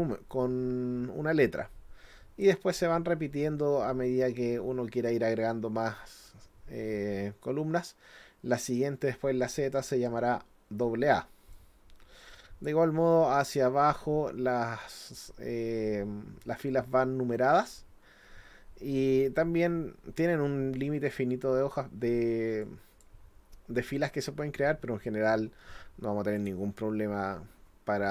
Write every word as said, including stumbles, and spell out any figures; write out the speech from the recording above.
con una letra. Y después se van repitiendo a medida que uno quiera ir agregando más eh, columnas. La siguiente después, la Z, se llamará doble A. De igual modo, hacia abajo las, eh, las filas van numeradas. Y también tienen un límite finito de hojas de, de filas que se pueden crear, pero en general no vamos a tener ningún problema para